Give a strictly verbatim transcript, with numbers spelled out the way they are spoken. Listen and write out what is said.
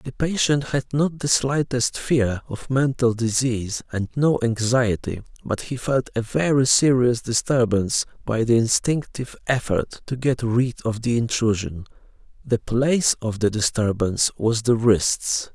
The patient had not the slightest fear of mental disease and no anxiety, but he felt a very serious disturbance by the instinctive effort to get rid of the intrusion. The place of the disturbance was the wrists.